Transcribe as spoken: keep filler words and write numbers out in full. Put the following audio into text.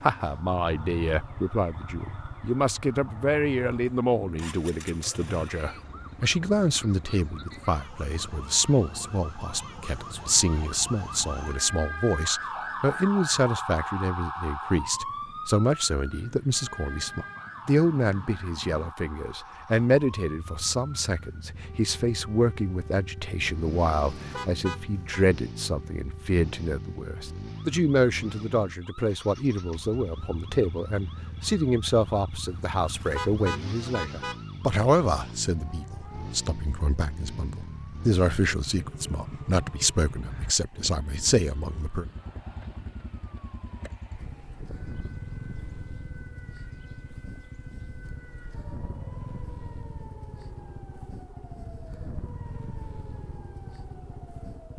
"Ha, my dear," replied the Jew. "You must get up very early in the morning to win against the Dodger." As she glanced from the table to the fireplace, where the smallest of all possible kettles was singing a small song in a small voice, her inward satisfaction evidently increased, so much so indeed that Missus Cornby smiled. The old man bit his yellow fingers and meditated for some seconds, his face working with agitation the while, as if he dreaded something and feared to know the worst. The Jew motioned to the Dodger to place what eatables there were upon the table, and, seating himself opposite the housebreaker, waited his leisure. "But however," said the Beagle, stopping to unpack his bundle, "these are official secrets, Mom, not to be spoken of, except, as I may say, among the per-